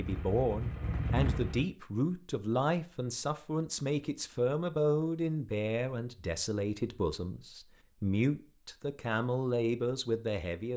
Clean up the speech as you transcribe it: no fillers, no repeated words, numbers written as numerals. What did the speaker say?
be born, and the deep root of life and sufferance make its firm abode in bare and desolated bosoms. Mute the camel labours with their heavy